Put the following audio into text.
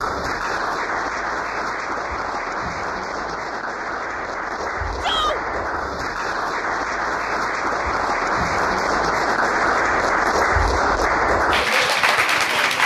(no speech)